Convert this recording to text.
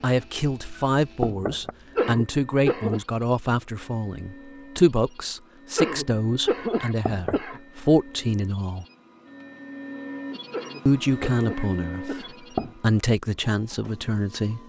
I have killed 5 boars, and 2 great ones got off after falling, 2 bucks, 6 does, and a hare, 14 in all. Food you can upon earth, and take the chance of eternity.